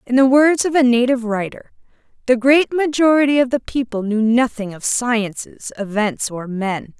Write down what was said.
In the words of a native writer, the great majority of the people knew nothing of sciences, events, or men.